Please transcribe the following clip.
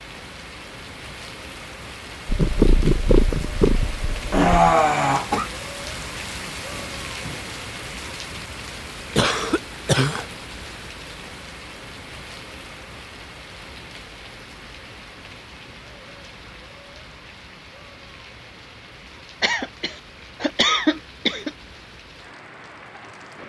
(no speech)